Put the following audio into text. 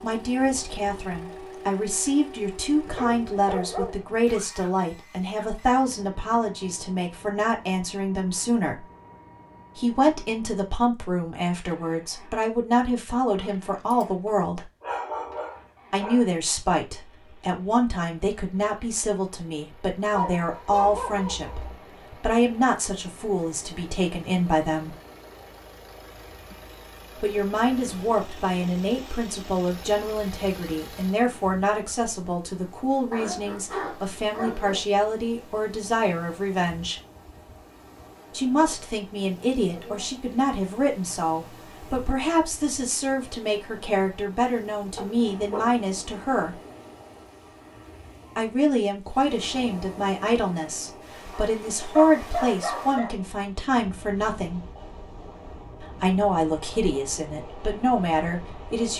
My dearest Catherine, I received your 2 kind letters with the greatest delight and have 1,000 apologies to make for not answering them sooner. He went into the pump room afterwards, but I would not have followed him for all the world. I knew their spite. At one time they could not be civil to me, but now they are all friendship. But I am not such a fool as to be taken in by them. But your mind is warped by an innate principle of general integrity, and therefore not accessible to the cool reasonings of family partiality or a desire of revenge. She must think me an idiot, or she could not have written so, but perhaps this has served to make her character better known to me than mine is to her. I really am quite ashamed of my idleness, but in this horrid place one can find time for nothing. I know I look hideous in it, but no matter, it is